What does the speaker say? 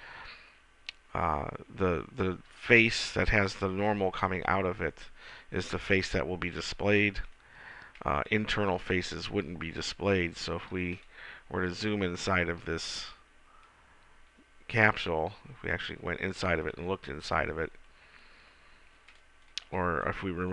The face that has the normal coming out of it is the face that will be displayed. Internal faces wouldn't be displayed, so if we were to zoom inside of this capsule, if we actually went inside of it and looked inside of it, or if we remove